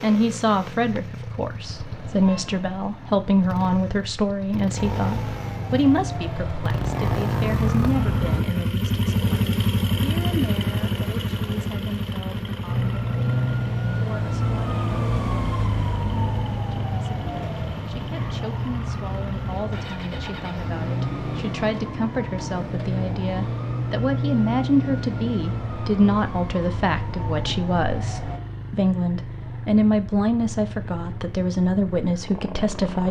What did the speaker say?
And he saw Frederick, of course, said Mr. Bell, helping her on with her story, as he thought. But he must be perplexed if the affair has never been in the least explored. Here and there, village trees have been felled in the autumn or a squatted. She kept choking and swallowing all the time that she thought about it. She tried to comfort herself with the idea that what he imagined her to be did not alter the fact of what she was. Of England, and in my blindness I forgot that there was another witness who could testify